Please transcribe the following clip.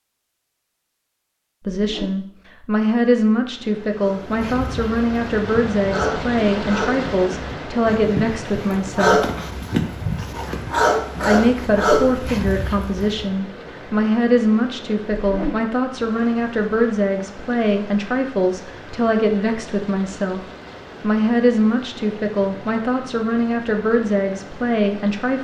Position. My head is much too fickle. My thoughts are running after birds' eggs, play, and trifles, till I get vexed with myself. I make but a poor figure at composition. My head is much too fickle. My thoughts are running after birds' eggs, play, and trifles, till I get vexed with myself. My head is much too fickle. My thoughts are running after birds' eggs, play, and trifles.